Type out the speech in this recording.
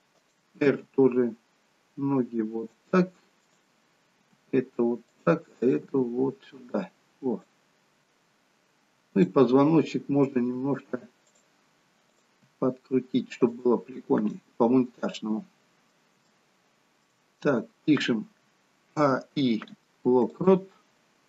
R тоже ноги вот так. Это вот так, а это вот сюда. Вот. Ну и позвоночник можно немножко подкрутить, чтобы было прикольнее по-мультяшному. Так, пишем АИ локрот.